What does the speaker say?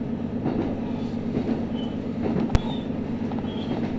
(no speech)